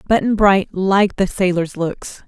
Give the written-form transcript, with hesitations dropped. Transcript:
Button-Bright liked the sailor's looks.